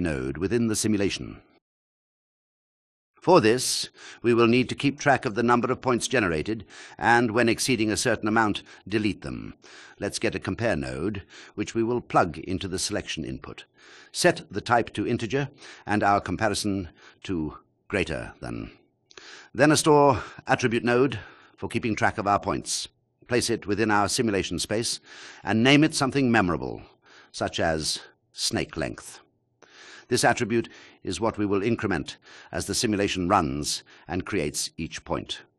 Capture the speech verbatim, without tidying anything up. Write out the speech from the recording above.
node within the simulation. For this, we will need to keep track of the number of points generated, and when exceeding a certain amount, delete them. Let's get a compare node, which we will plug into the selection input. Set the type to integer, and our comparison to greater than. Then a store attribute node for keeping track of our points. Place it within our simulation space, and name it something memorable, such as snake length. This attribute is what we will increment as the simulation runs and creates each point.